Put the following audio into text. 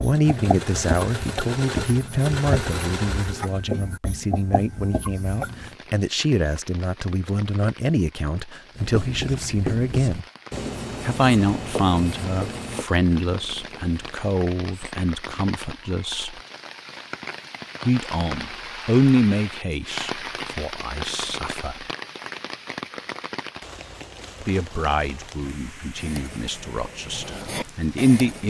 One evening at this hour, he told me that he had found Martha waiting in his lodging on the preceding night when he came out, and that she had asked him not to leave London on any account until he should have seen her again. Have I not found her friendless and cold and comfortless? Read on, only make haste, for I suffer. Be a bridegroom, continued Mr. Rochester, and in the